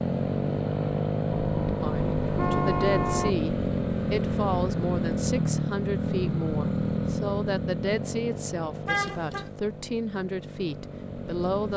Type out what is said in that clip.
Line to the Dead Sea, it falls more than 600 feet more, so that the Dead Sea itself is about 1,300 feet below the